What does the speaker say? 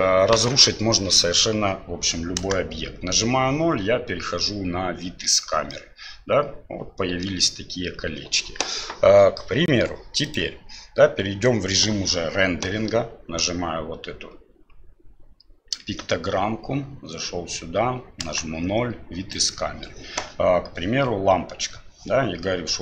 Разрушить можно совершенно, в общем, любой объект. Нажимаю 0, я перехожу на вид из камеры. Да? Вот появились такие колечки. К примеру, теперь перейдем в режим уже рендеринга. Нажимаю вот эту пиктограммку, зашел сюда, нажму 0, вид из камеры. К примеру, лампочка. Да? Я говорю, что